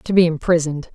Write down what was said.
to be imprisoned.